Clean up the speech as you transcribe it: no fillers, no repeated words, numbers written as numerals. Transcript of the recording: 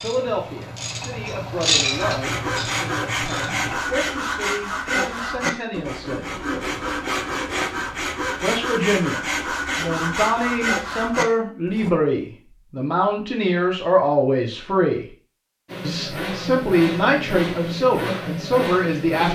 Philadelphia, city of brotherly love, Christmas city and Centennial City. West Virginia, Montani Semper Liberi. The mountaineers are always free. Simply nitrate of silver, and silver is the